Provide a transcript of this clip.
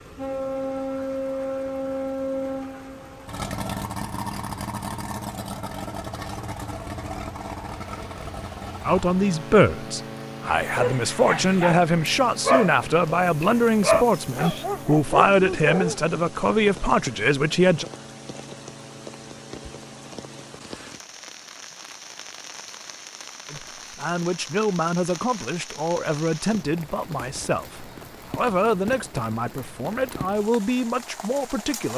Out on these birds. I had the misfortune to have him shot soon after by a blundering sportsman who fired at him instead of a covey of partridges which he had... and which no man has accomplished or ever attempted but myself. However, the next time I perform it, I will be much more particular.